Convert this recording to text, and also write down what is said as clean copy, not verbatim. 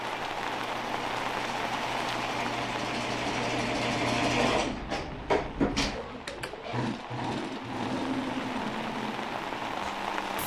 (no speech)